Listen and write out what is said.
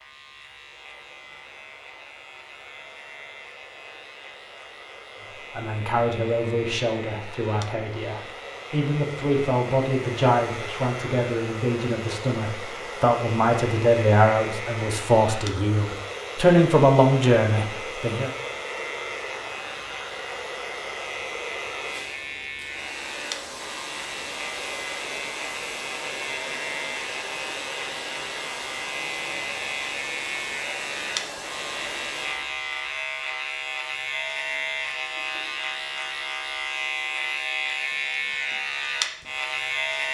and then carried her over his shoulder through Arcadia. Even the threefold body of the giant, which went together in the region of the stomach, felt the might of the deadly arrows and was forced to yield. Turning from a long journey,